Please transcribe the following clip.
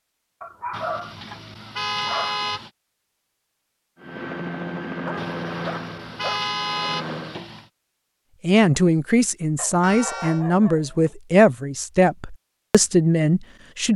and to increase in size and numbers with every step. Enlisted men should